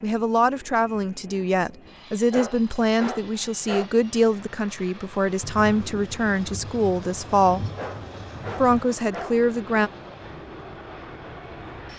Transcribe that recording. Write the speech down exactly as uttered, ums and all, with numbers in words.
We have a lot of traveling to do yet, as it has been planned that we shall see a good deal of the country before it is time to return to school this fall. Broncos head clear of the ground.